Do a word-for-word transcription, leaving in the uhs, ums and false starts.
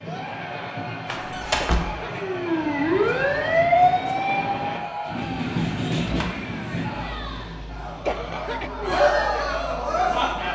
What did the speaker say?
(no speech)